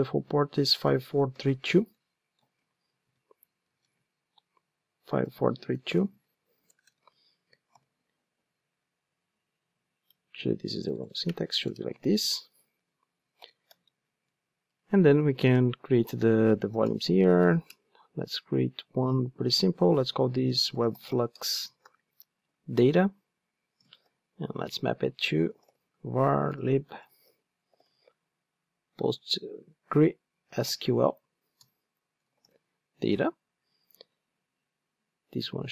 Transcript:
default port is 5432. 5432. Actually, this is the wrong syntax, should be like this. And then we can create the volumes here. Let's create one pretty simple. Let's call this webflux data. And let's map it to var lib PostgreSQL data. This one